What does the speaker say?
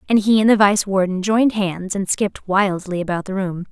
and he and the vice warden joined hands and skipped wildly about the room.